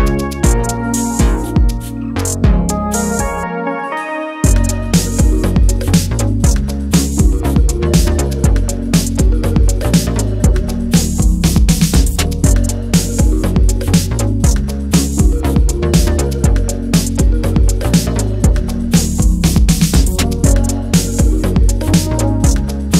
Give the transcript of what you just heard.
(no speech)